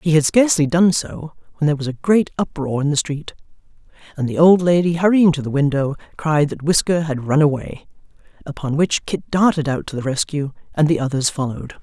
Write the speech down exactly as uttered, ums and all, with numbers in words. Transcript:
He had scarcely done so when there was a great uproar in the street, and the old lady, hurrying to the window, cried that Whisker had run away, upon which Kit darted out to the rescue, and the others followed.